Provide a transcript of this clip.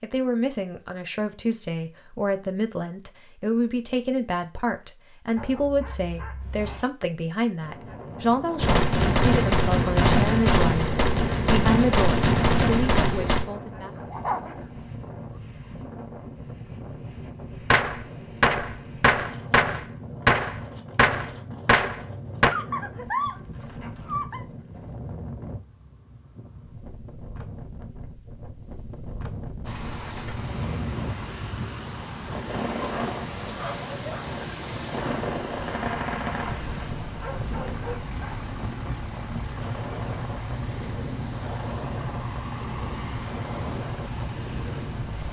If they were missing on a Shrove Tuesday or at the Mid-Lent, it would be taken in bad part, and people would say, "There's something behind that." Jean Valjean seated himself on a chair in the drawing room, behind the door, the leaf of which folded back.